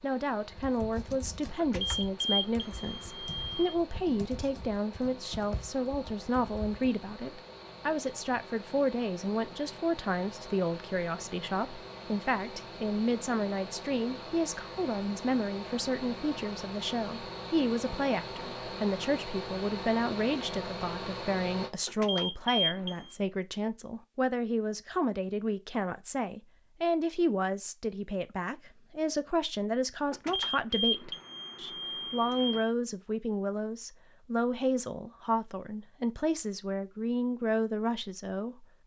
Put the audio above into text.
No doubt Kenilworth was stupendous in its magnificence, and it will pay you to take down from its shelf Sir Walter's novel and read about it. I was at Stratford 4 days and went just 4 times to the old curiosity shop. In fact, in Midsummer Night's Dream he has called on his memory for certain features of the show. He was a play actor, and the church people would have been outraged at the thought of burying a strolling player in that sacred chancel. Whether he was accommodated we cannot say, and if he was, did he pay it back, is a question that has caused much hot debate. Long rows of weeping willows, low hazel, hawthorn, and places where green grow the rushes, oh,